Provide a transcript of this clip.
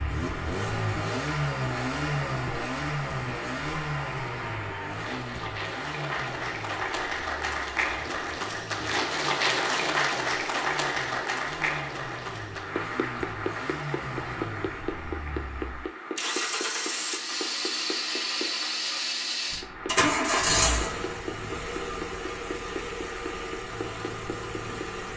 (no speech)